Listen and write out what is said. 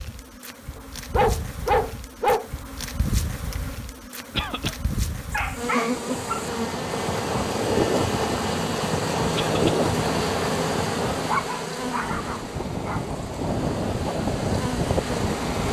(no speech)